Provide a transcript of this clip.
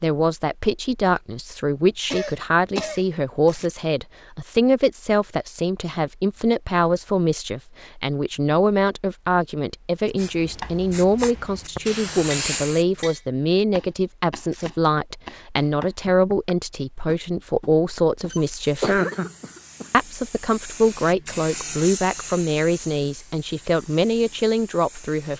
There was that pitchy darkness through which she could hardly see her horse's head, a thing of itself that seemed to have infinite powers for mischief, and which no amount of argument ever induced any normally constituted woman to believe was the mere negative absence of light, and not a terrible entity potent for all sorts of mischief. Flaps of the comfortable great cloak blew back from Mary's knees, and she felt many a chilling drop through her